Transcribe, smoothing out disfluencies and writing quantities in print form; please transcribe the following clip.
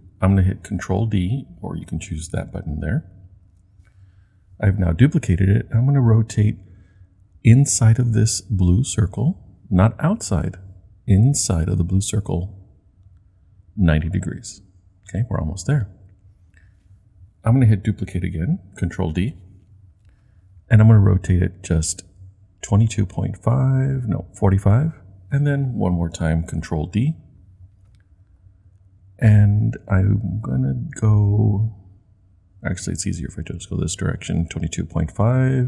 I'm going to hit Control-D, or you can choose that button there. I've now duplicated it. I'm going to rotate inside of this blue circle, not outside, inside of the blue circle, 90 degrees. Okay, we're almost there. I'm going to hit duplicate again, Control-D, and I'm going to rotate it just 45, and then one more time, Control-D. And I'm going to go, actually it's easier if I just go this direction, 22.5.